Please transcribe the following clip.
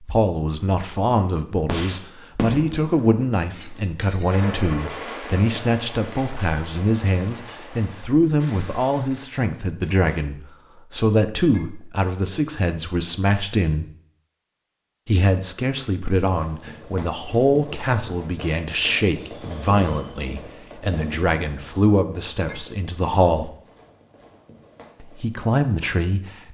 Paul was not fond of boulders, but he took a wooden knife and cut one in two. Then he snatched up both halves in his hands and threw them with all his strength at the dragon, so that 2 out of the 6 heads were smashed in. He had scarcely put it on when the whole castle began to shake violently, and the dragon flew up the steps into the hall. He climbed the tree,